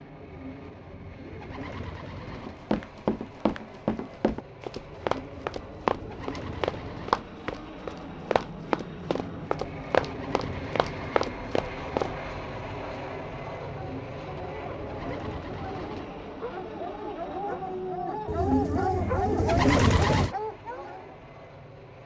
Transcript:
(no speech)